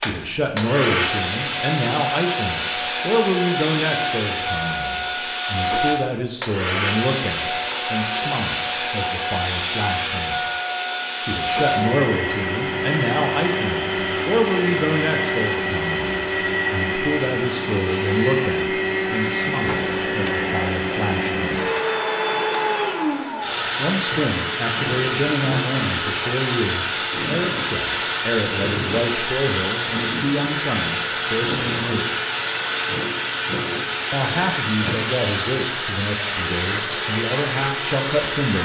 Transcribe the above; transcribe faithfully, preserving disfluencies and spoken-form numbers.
We have shut Norway's in, and now Iceland. Where will we go next, old Tom? And he pulled out his sword and looked at it, and smiled as the fire flashed on it. We have shut Norway to, and now Iceland. Where will we go next, old Tom? And he pulled out his sword and looked at it, and smiled as the fire flashed on it. One spring, after they had been on land for four years, Eric said, Eric led his wife Thorhild and his two young sons, Thorstein and Ruth. Now half of you shall gather grapes for the next few days, and the other half shall cut timber